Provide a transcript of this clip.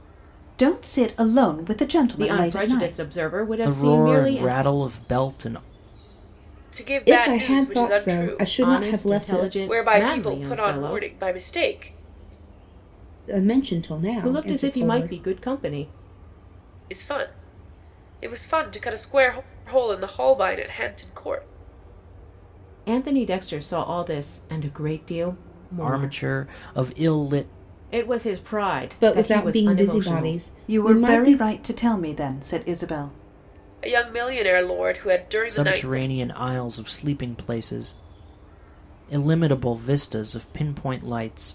Don't sit alone with the gentleman late at night. The unprejudiced observer would have seen merely a rattle of belt and... To give bad news which is untrue, I should not have left it, whereby people put on mourning by mistake. Mentioned till now, who looked as if he might be good company. Is fun. It was fun to cut a square hole in the Holbein at Hampton Court. Anthony Dexter saw all this, and a great deal more. Armature of ill-lit... It was his pride, but without being busybodies. You were very right to tell me then, said Isabel. A young millionaire lord who had during the night... Subterranean aisles of sleeping places. Illimitable vistas of pinpoint lights.